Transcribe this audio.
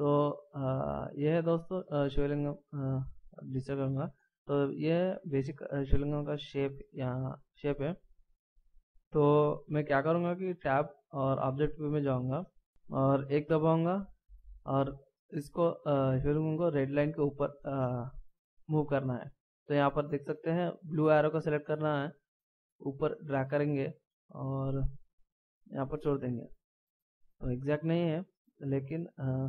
तो यह है दोस्तों शिवलिंगम डिस्कस करूँगा। तो यह बेसिक शिवलिंगम का शेप यहाँ शेप है। तो मैं क्या करूँगा कि टैब और ऑब्जेक्ट व्यू में जाऊँगा और एक दबाऊँगा और इसको शिवलिंगम को रेड लाइन के ऊपर मूव करना है। तो यहाँ पर देख सकते हैं ब्लू एरो को सेलेक्ट करना है, ऊपर ड्रैग करेंगे और यहाँ पर छोड़ देंगे। तो एग्जैक्ट नहीं है लेकिन